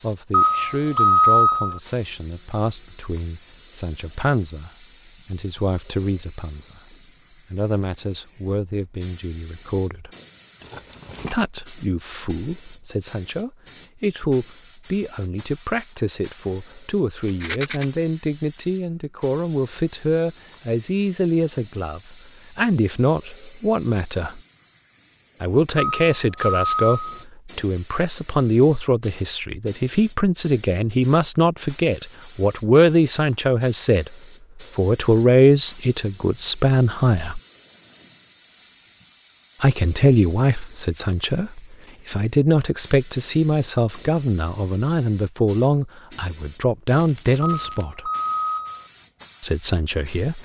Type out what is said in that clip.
of the shrewd and droll conversation that passed between Sancho Panza and his wife Teresa Panza, and other matters worthy of being duly recorded. "Tut, you fool," said Sancho, "it will be only to practice it for 2 or 3 years, and then dignity and decorum will fit her as easily as a glove, and if not, what matter?" "I will take care," said Carrasco, "to impress upon the author of the history that if he prints it again he must not forget what worthy Sancho has said, for it will raise it a good span higher." "I can tell you, wife," said Sancho, "if I did not expect to see myself governor of an island before long, I would drop down dead on the spot." Said Sancho here,